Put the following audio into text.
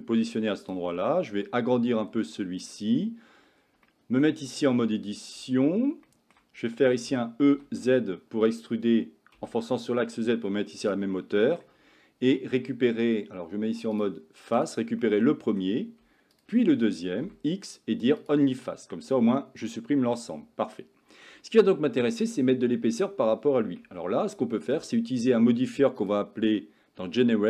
positionner à cet endroit-là. Je vais agrandir un peu celui-ci, me mettre ici en mode édition. Je vais faire ici un EZ pour extruder en forçant sur l'axe Z pour mettre ici à la même hauteur. Et récupérer, alors je mets ici en mode face, récupérer le premier, puis le deuxième, X, et dire only face. Comme ça, au moins, je supprime l'ensemble. Parfait. Ce qui va donc m'intéresser, c'est mettre de l'épaisseur par rapport à lui. Alors là, ce qu'on peut faire, c'est utiliser un modifier qu'on va appeler dans Generate.